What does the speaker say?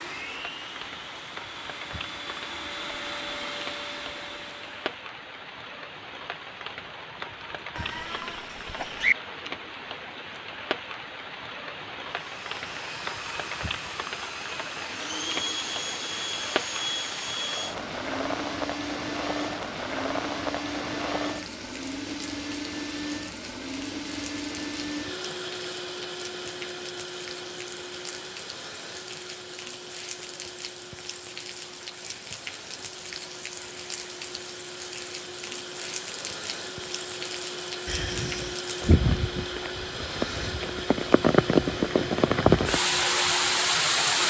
(no speech)